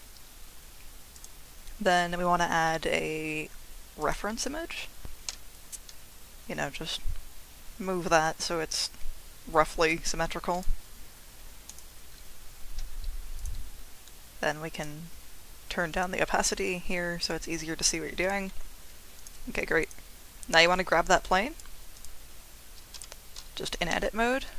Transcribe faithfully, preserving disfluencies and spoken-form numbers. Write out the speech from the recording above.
Then we want to add a reference image. You know, just move that so it's roughly symmetrical. Then we can turn down the opacity here so it's easier to see what you're doing. Okay, great. Now you want to grab that plane, just in edit mode,